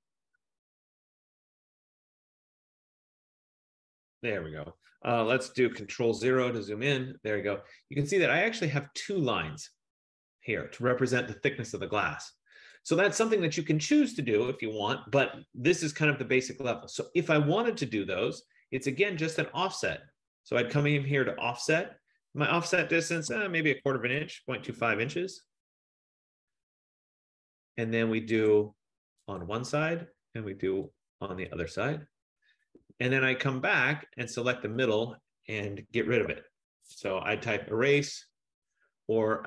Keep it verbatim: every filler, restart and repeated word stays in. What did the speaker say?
There we go. Uh, let's do control zero to zoom in. There you go. You can see that I actually have two lines here to represent the thickness of the glass. So that's something that you can choose to do if you want, but this is kind of the basic level. So if I wanted to do those, it's again just an offset. So I'd come in here to offset. My offset distance, eh, maybe a quarter of an inch, zero point two five inches. And then we do on one side and we do on the other side. And then I come back and select the middle and get rid of it. So I type erase, or